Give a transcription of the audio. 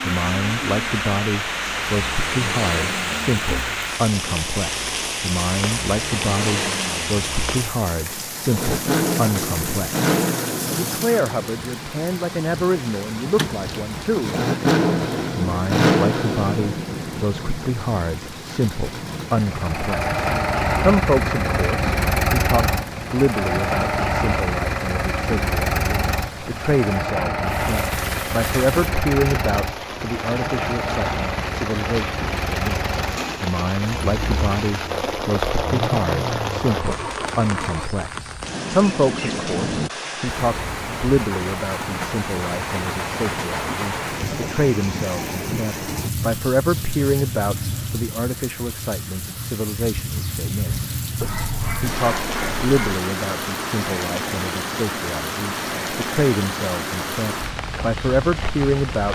The mind, like the body, grows quickly hard, simple, uncomplex. The mind, like the body, grows quickly hard, simple, uncomplex. I declare, Hubbard, you're tanned like an aboriginal, and you look like one, too. The mind, like the body, grows quickly hard, simple, uncomplex. Some folks, of course, who talk glibly about the simple life and every sacred idea, betray themselves in fact by forever peering about for the artificial excitement of civilization. The mind, like the body, grows quickly hard, simple, uncomplex. Some folks, of course, who talk glibly about the simple life and its sacred ideas, betray themselves in fact by forever peering about for the artificial excitements of civilization which they miss. Who talk glibly about the simple life and its sacred ideas, betray themselves in fact by forever peering about